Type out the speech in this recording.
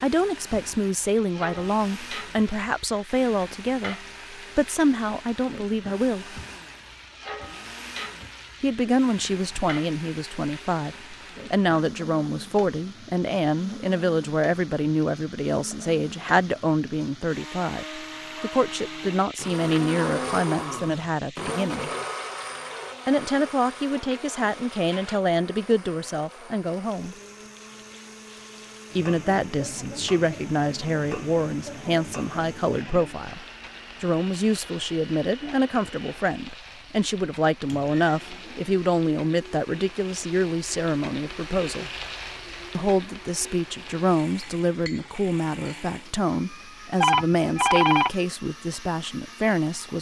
I don't expect smooth sailing right along, and perhaps I'll fail altogether, but somehow I don't believe I will. He had begun when she was 20 and he was 25, and now that Jerome was 40, and Anne, in a village where everybody knew everybody else's age, had to own to being 35, the courtship did not seem any nearer a climax than it had at the beginning. And at 10 o'clock he would take his hat and cane and tell Anne to be good to herself and go home. Even at that distance, she recognized Harriet Warren's handsome, high-colored profile. Jerome was useful, she admitted, and a comfortable friend, and she would have liked him well enough if he would only omit that ridiculous yearly ceremony of proposal. Hold that this speech of Jerome's, delivered in a cool, matter-of-fact tone, as of a man stating the case with dispassionate fairness, was